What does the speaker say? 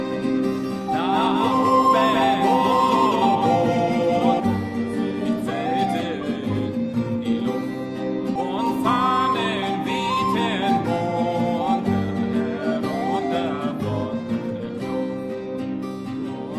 (no speech)